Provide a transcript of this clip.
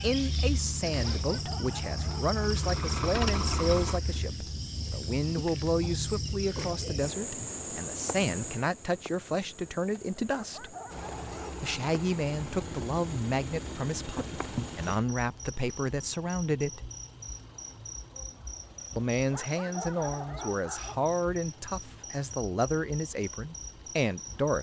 in a sand boat, which has runners like a sled and sails like a ship. The wind will blow you swiftly across the desert, and the sand cannot touch your flesh to turn it into dust. The Shaggy Man took the love magnet from his pocket and unwrapped the paper that surrounded it. The man's hands and arms were as hard and tough as the leather in his apron, and Dorothy